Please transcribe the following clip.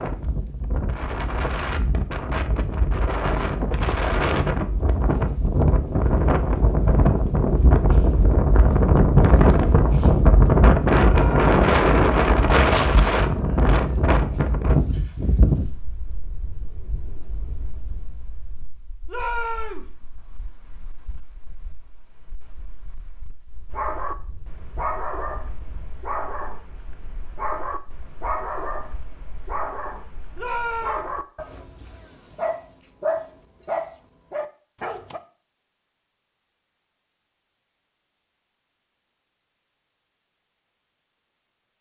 (no speech)